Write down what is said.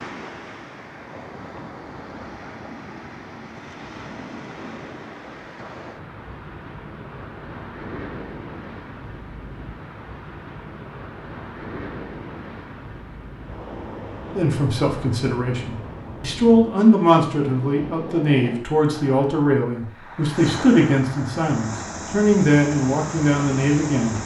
And from self-consideration, they strolled undemonstratively up the nave towards the altar railing, which they stood against in silence, turning then and walking down the nave again,